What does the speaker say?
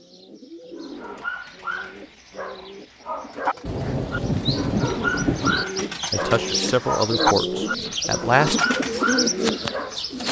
I touched several other ports. At last,